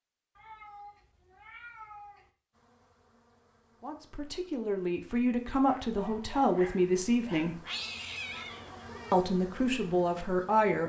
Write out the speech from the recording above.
Wants particularly for you to come up to the hotel with me this evening. Felt in the crucible of her ire